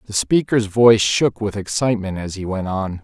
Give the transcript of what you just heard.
The speaker's voice shook with excitement as he went on.